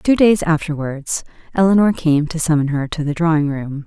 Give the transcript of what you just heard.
2 days afterwards, Elinor came to summon her to the drawing room.